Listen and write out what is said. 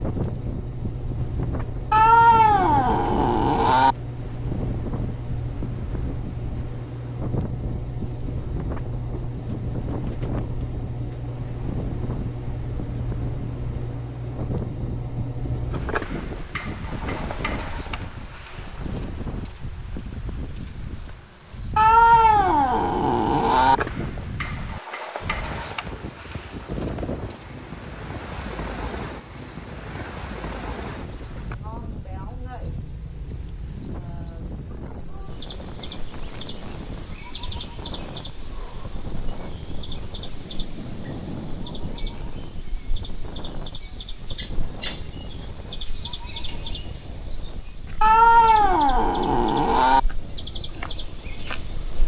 (no speech)